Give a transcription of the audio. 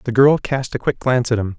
The girl cast a quick glance at him,